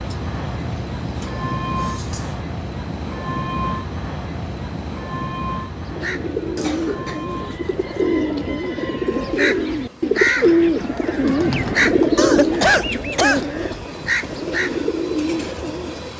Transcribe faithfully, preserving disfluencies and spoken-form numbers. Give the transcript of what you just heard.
(no speech)